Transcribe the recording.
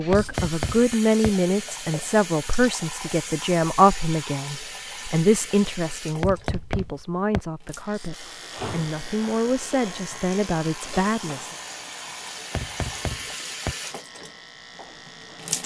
Work of a good many minutes and several persons to get the jam off him again, and this interesting work took people's minds off the carpet, and nothing more was said just then about its badness.